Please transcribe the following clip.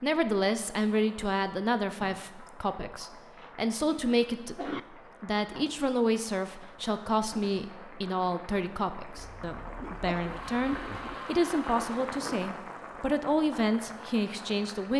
Nevertheless, I'm ready to add another 5 kopecks, and so to make it that each runaway serf shall cost me in all 30 kopecks. The Baron returned. It is impossible to say, but at all events he exchanged the